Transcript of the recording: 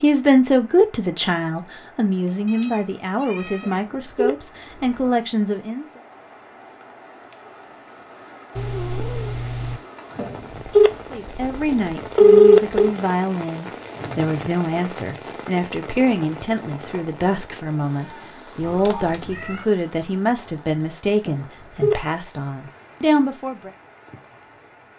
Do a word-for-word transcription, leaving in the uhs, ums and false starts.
He has been so good to the child, amusing him by the hour with his microscopes and collections of insects. Every night to the music of his violin. There was no answer, and after peering intently through the dusk for a moment, the old darky concluded that he must have been mistaken, and passed on. Down before breakfast.